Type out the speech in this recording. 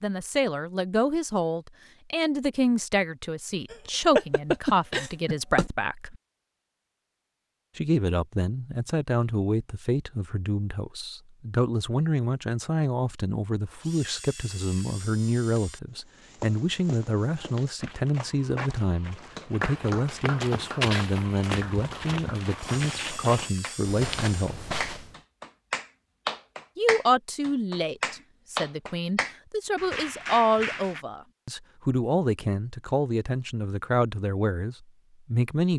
Then the sailor let go his hold, and the king staggered to a seat, choking and coughing to get his breath back. She gave it up then, and sat down to await the fate of her doomed house, doubtless wondering much and sighing often over the foolish skepticism of her near relatives, and wishing that the rationalistic tendencies of the time would take a less dangerous form than the neglecting of the plainest precautions for life and health. "You are too late," said the queen. "The trouble is all over." Who do all they can to call the attention of the crowd to their wares, make many